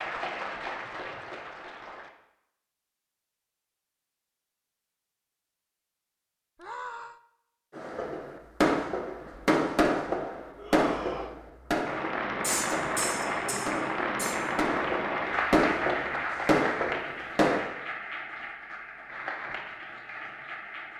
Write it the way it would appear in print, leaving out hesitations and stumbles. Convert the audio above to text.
(no speech)